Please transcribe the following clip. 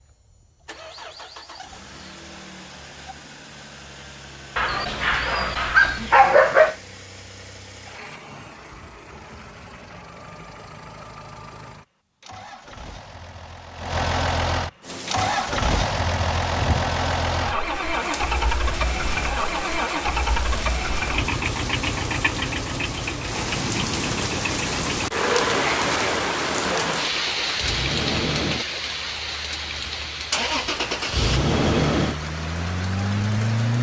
(no speech)